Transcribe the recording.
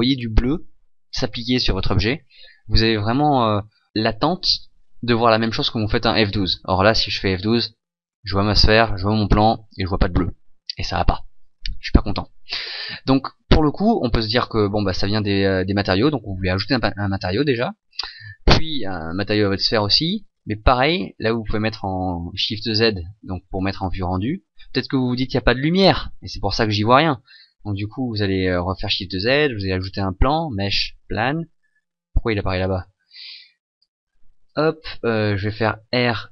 voyez du bleu s'appliquer sur votre objet, vous avez vraiment l'attente de voir la même chose quand vous faites un F12. Or là, si je fais F12, je vois ma sphère, je vois mon plan, et je vois pas de bleu. Et ça va pas. Je suis pas content. Donc, pour le coup, on peut se dire que bon bah ça vient des matériaux, donc vous voulez ajouter un matériau déjà, puis un matériau à votre sphère aussi, mais pareil, là vous pouvez mettre en Shift Z, donc pour mettre en vue rendue. Peut-être que vous vous dites qu'il n'y a pas de lumière, et c'est pour ça que j'y vois rien. Donc du coup, vous allez refaire Shift Z, vous allez ajouter un plan, Mesh, Plan. Pourquoi il apparaît là-bas? Hop, je vais faire R